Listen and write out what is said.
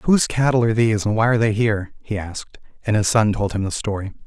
"Whose cattle are these and why are they here?" he asked, and his son told him the story.